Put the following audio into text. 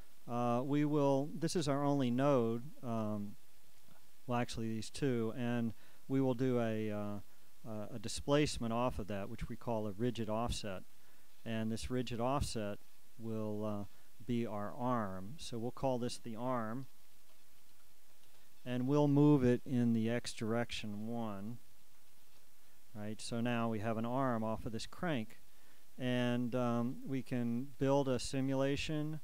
this is our only node, well actually these two, and we will do a displacement off of that, which we call a rigid offset. And this rigid offset will be our arm. So we'll call this the arm, and we'll move it in the x direction 1. Right, so now we have an arm off of this crank, and we can build a simulation